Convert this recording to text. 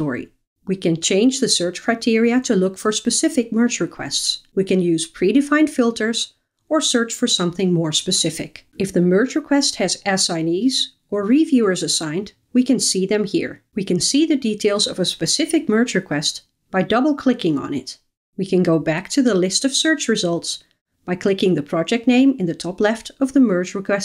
story. We can change the search criteria to look for specific merge requests. We can use predefined filters or search for something more specific. If the merge request has assignees or reviewers assigned, we can see them here. We can see the details of a specific merge request by double-clicking on it. We can go back to the list of search results by clicking the project name in the top left of the merge request